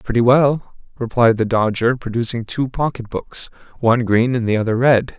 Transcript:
"Pretty well," replied the Dodger, producing 2 pocketbooks, one green and the other red.